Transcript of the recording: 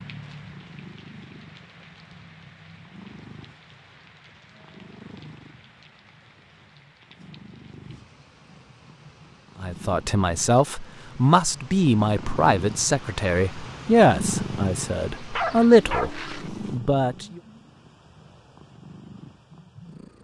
I thought to myself, must be my private secretary. Yes, I said, a little, but...